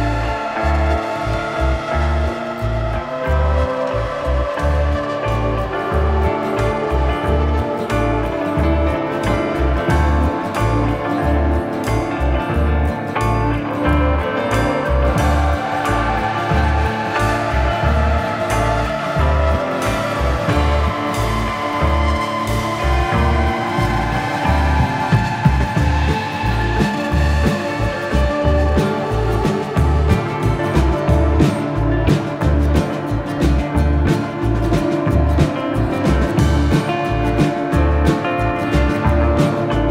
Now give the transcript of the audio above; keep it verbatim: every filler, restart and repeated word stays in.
(no speech)